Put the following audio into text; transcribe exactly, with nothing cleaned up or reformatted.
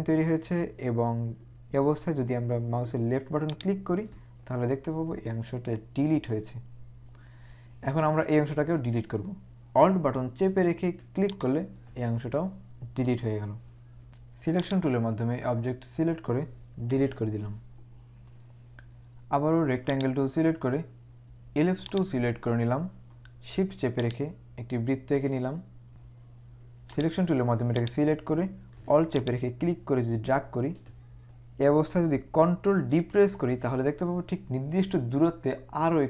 তৈরি হয়েছে এবং এই অবস্থায় যদি আমরা মাউসের লেফট বাটন ক্লিক করি তাহলে দেখতে পাবো এই অংশটা ডিলিট হয়েছে। এখন আমরা এই অংশটাকেও ডিলিট করব। অল্ট বাটন চেপে রেখে ক্লিক করলে এই অংশটাও ডিলিট হয়ে গেল। সিলেকশন টুলের মাধ্যমে অবজেক্ট সিলেক্ট করে ডিলিট করে দিলাম। আবারও রেক্ট্যাঙ্গেল টুল সিলেক্ট করে এলিপস টুল সিলেক্ট করে নিলাম, শিফট চেপে রেখে একটি বৃত্ত এঁকে নিলাম। সিলেকশন টুলের মাধ্যমে এটাকে সিলেক্ট করে অল্ট চেপে রেখে ক্লিক করে যদি ড্র্যাগ করি, এই অবস্থায় যদি কন্ট্রোল ডি প্রেস করি তাহলে দেখতে পাবো ঠিক নির্দিষ্ট দূরত্বে আরও